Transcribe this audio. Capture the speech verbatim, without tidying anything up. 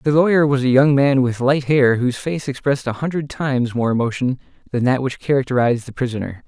The lawyer was a young man with light hair whose face expressed a hundred times more emotion than that which characterized the prisoner.